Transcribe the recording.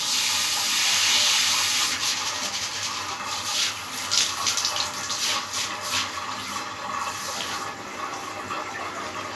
(no speech)